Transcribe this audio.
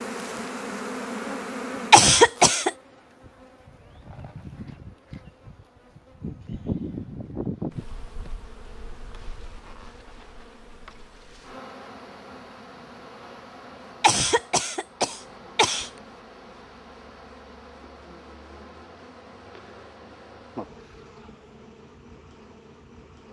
(no speech)